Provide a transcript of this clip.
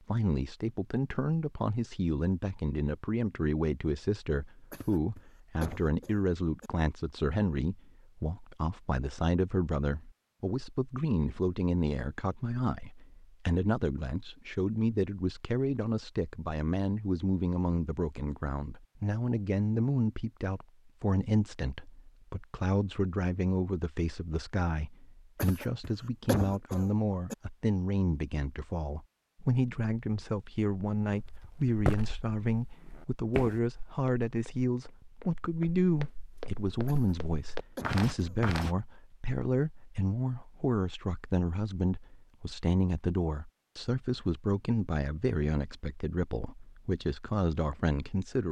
Finally Stapleton turned upon his heel and beckoned in a peremptory way to his sister, who, after an irresolute glance at Sir Henry, walked off by the side of her brother. A wisp of green floating in the air caught my eye, and another glance showed me that it was carried on a stick by a man who was moving among the broken ground. Now and again the moon peeped out for an instant, but clouds were driving over the face of the sky, and just as we came out on the moor, a thin rain began to fall. When he dragged himself here one night, weary and starving, with the warders hard at his heels, what could we do? It was a woman's voice, and Mrs. Barrymore, paler and more horror-struck than her husband, was standing at the door. The surface was broken by a very unexpected ripple, which has caused our friend considerable